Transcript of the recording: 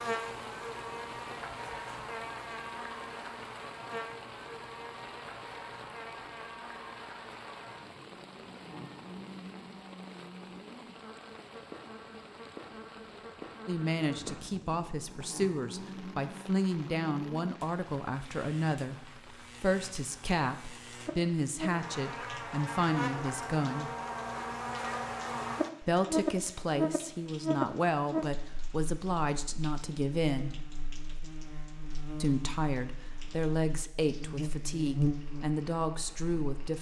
He managed to keep off his pursuers by flinging down one article after another. First his cap, then his hatchet, and finally his gun. Bell took his place. He was not well, but was obliged not to give in. Soon tired, their legs ached with fatigue, and the dogs drew with difficulty.